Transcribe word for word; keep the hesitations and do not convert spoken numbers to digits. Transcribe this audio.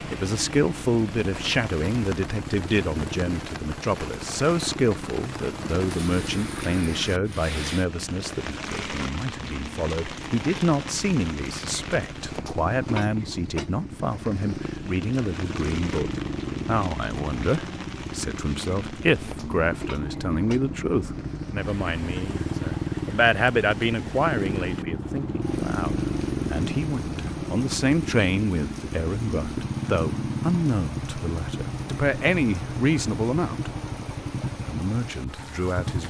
It was a skillful bit of shadowing the detective did on the journey to the metropolis, so skillful that though the merchant plainly showed by his nervousness that he thought he might have been followed, he did not seemingly suspect the quiet man seated not far from him, reading a little green book. "Now I wonder," he said to himself, "if Grafton is telling me the truth." "Never mind me. It's a bad habit I've been acquiring lately of thinking aloud." And he went on the same train with Aaron Grant, though unknown to the latter, to pay any reasonable amount. And the merchant drew out his